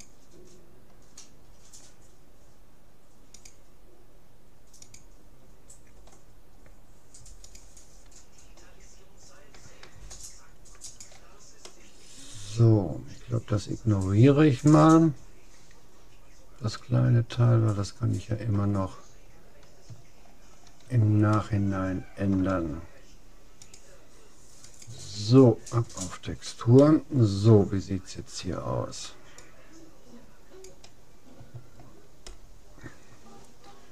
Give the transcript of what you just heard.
So, ich glaube, das ignoriere ich mal. Das kleine Teil, weil das kann ich ja immer noch im Nachhinein ändern. So, ab auf Texturen. So, wie sieht es jetzt hier aus?